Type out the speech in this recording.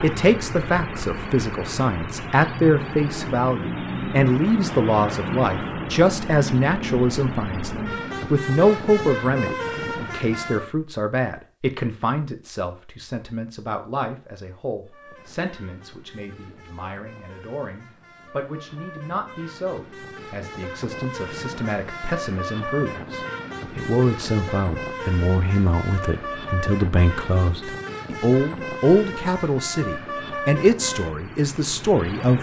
It takes the facts of physical science at their face value and leaves the laws of life just as naturalism finds them, with no hope of remedy in case their fruits are bad. It confines itself to sentiments about life as a whole, sentiments which may be admiring and adoring, but which need not be so, as the existence of systematic pessimism proves. It wore itself out and wore him out with it until the bank closed. The old capital city, and its story is the story of